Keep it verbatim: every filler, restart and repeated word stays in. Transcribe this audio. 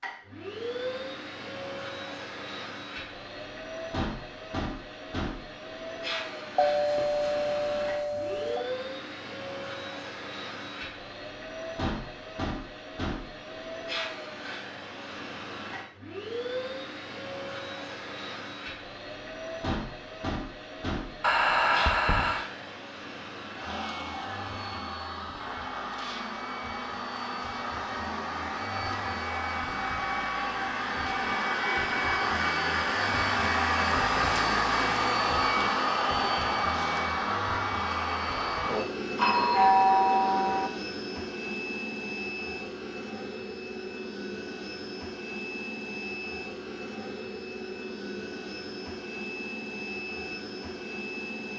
(no speech)